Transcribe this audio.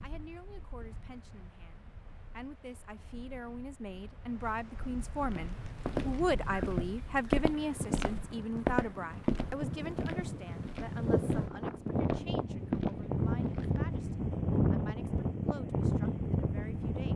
I had nearly a quarter's pension in hand, and with this I feed Arowhena's maid and bribe the Queen's foreman, who would, I believe, have given me assistance even without a bribe. I was given to understand that unless some unexpected change should come over the mind of His Majesty, I might expect the blow to be struck within a very few days.